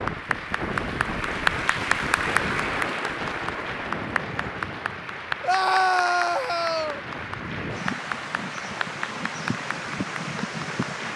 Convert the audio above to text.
(no speech)